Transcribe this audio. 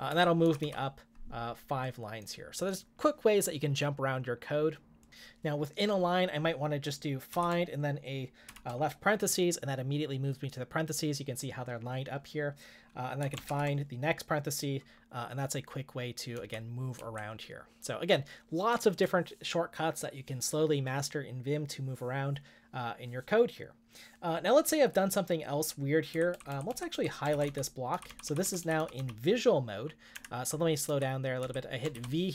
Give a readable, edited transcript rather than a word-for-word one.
And that'll move me up 5 lines here. So there's quick ways that you can jump around your code. Now within a line, I might want to just do find and then a left parentheses, and that immediately moves me to the parentheses. You can see how they're lined up here. And then I can find the next parenthesis, and that's a quick way to, again, move around here. So again, lots of different shortcuts that you can slowly master in Vim to move around in your code here. Now let's say I've done something else weird here. Let's actually highlight this block. So this is now in visual mode. So let me slow down there a little bit. I hit V